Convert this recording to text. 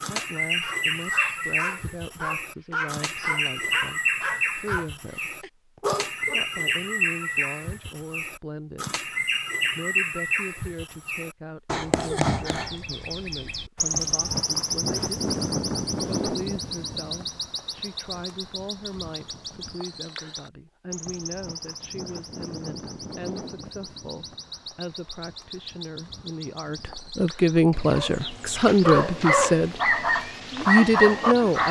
At last, the much dragged out boxes arrived from Lightspeed, 3 of them, not by any means large or splendid, nor did Becky appear to take out any sort of dresses or ornaments from the boxes when they did so. To please herself, she tried with all her might to please everybody, and we know that she was eminent and successful as a practitioner in the art of giving pleasure. 600, he said. You didn't know